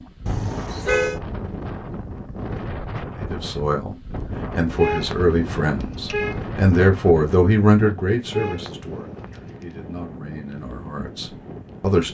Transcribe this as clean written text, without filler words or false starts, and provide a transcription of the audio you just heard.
native soil, and for his early friends. And therefore, though he rendered great services to our country, he did not reign in our hearts. Other